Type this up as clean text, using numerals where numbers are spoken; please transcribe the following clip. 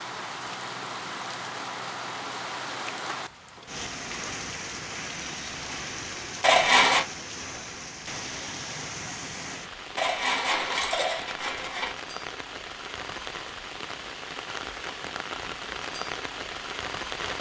(no speech)